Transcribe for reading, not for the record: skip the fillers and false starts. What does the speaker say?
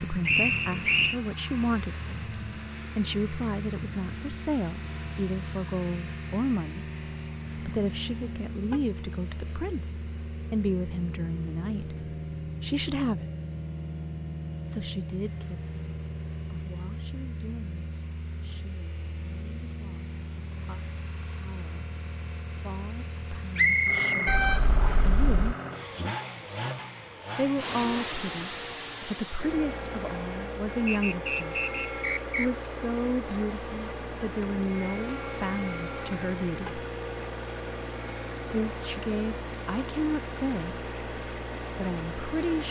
The Princess asked her what she wanted for it, and she replied that it was not for sale, either for gold or money, but that if she could get leave to go to the Prince and be with him during the night, she should have it. So she did kiss him, but while she was doing this, she made a hot towel fall upon his shirt. They were all pretty, but the prettiest of all was the youngest daughter, who was so beautiful that there were no bounds to her beauty. So she gave, "I cannot say, but I am pretty